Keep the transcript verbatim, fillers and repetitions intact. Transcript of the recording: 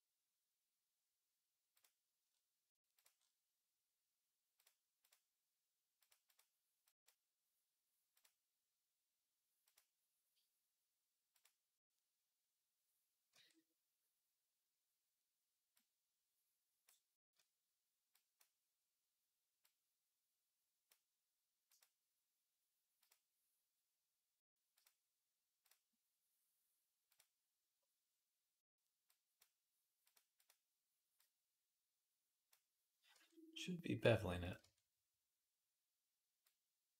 Should be beveling it.